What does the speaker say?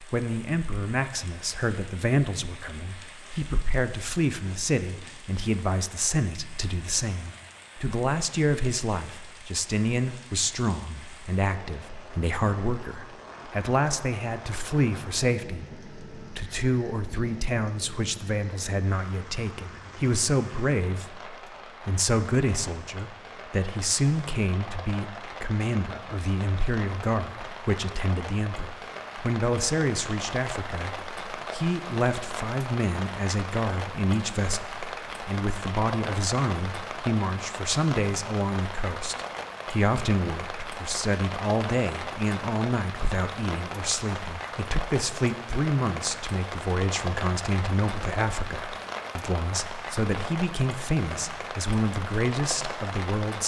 When the Emperor Maximus heard that the Vandals were coming, he prepared to flee from the city, and he advised the Senate to do the same. To the last year of his life, Justinian was strong and active and a hard worker. At last they had to flee for safety to 2 or 3 towns which the Vandals had not yet taken. He was so brave and so good a soldier that he soon came to be commander of the Imperial Guard, which attended the Emperor. When Belisarius reached Africa, he left 5 men as a guard in each vessel, and with the body of his army, he marched for some days along the coast. He often worked or studied all day and all night without eating or sleeping. It took this fleet 3 months to make the voyage from Constantinople to Africa, so that he became famous as one of the greatest of the world's